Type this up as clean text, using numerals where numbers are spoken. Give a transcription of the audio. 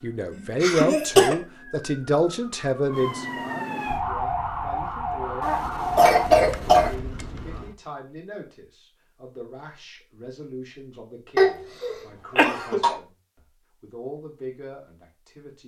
You know very well, too, that indulgent heaven give me timely notice of the rash resolutions of the king, my cruel husband, with all the vigour and activity